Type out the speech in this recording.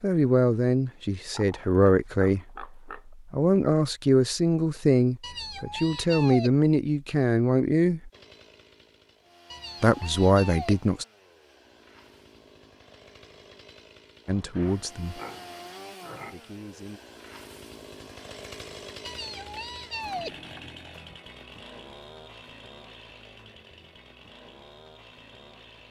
"Very well then," she said heroically. "I won't ask you a single thing, but you'll tell me the minute you can, won't you?" That was why they did not stand towards them.